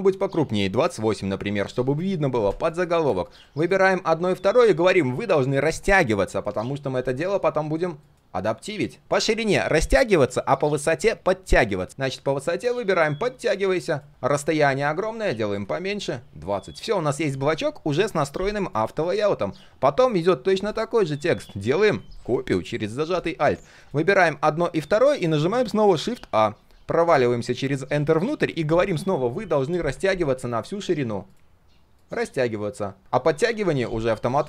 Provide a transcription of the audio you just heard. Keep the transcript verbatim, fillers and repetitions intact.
быть покрупнее, двадцать восемь, например, чтобы видно было под заголовок. Выбираем одно и второе и говорим, вы должны растягиваться, потому что мы это дело потом будем адаптивить. По ширине растягиваться, а по высоте подтягиваться. Значит, по высоте выбираем подтягивайся. Расстояние огромное, делаем поменьше, двадцать. Все, у нас есть блочок уже с настроенным автолейаутом. Потом идет точно такой же текст. Делаем копию через зажатый Alt. Выбираем одно и второе и нажимаем снова Shift-A. Проваливаемся через Enter внутрь и говорим снова, вы должны растягиваться на всю ширину. Растягиваться. А подтягивание уже автоматом